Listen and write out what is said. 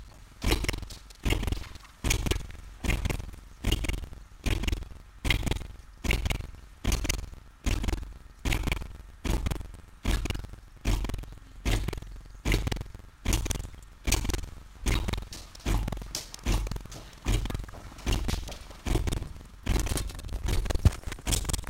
(no speech)